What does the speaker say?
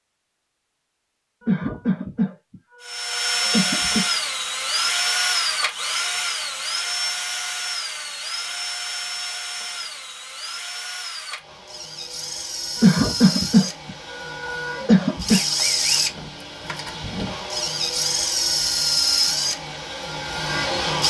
(no speech)